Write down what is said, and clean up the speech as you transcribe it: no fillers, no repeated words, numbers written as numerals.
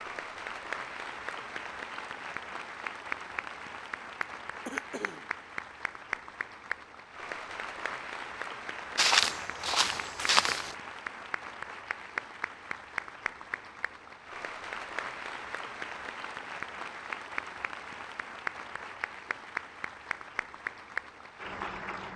(no speech)